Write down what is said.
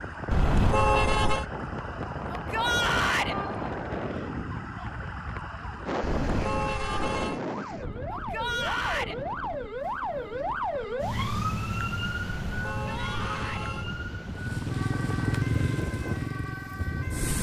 (no speech)